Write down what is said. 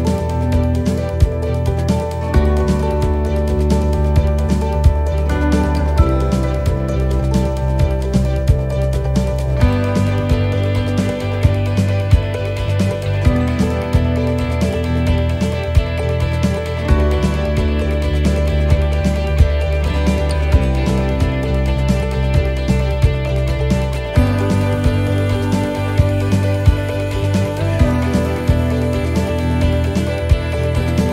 (no speech)